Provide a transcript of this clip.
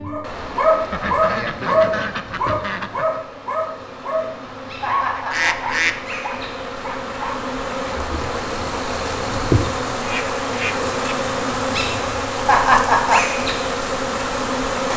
Kayak gitu katanya.